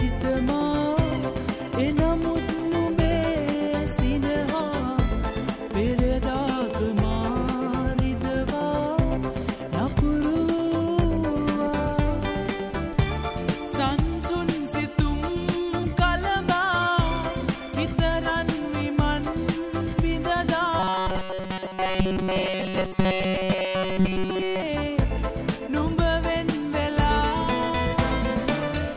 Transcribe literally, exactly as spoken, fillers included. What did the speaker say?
(no speech)